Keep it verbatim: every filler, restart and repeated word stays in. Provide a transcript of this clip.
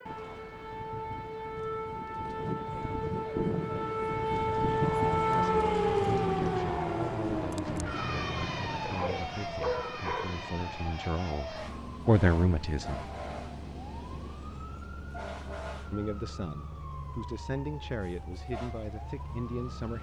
Or their rheumatism. Of the sun, whose descending chariot was hidden by the thick Indian summer